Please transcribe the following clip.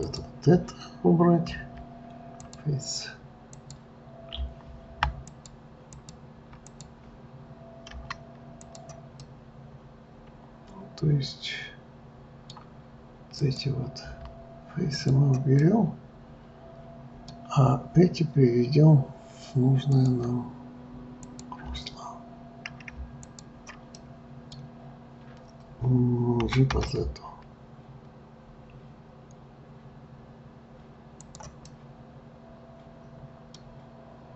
Вот это убрать. Face. То есть эти вот фейсы мы уберем, а эти приведем в нужное нам русло. G+Z.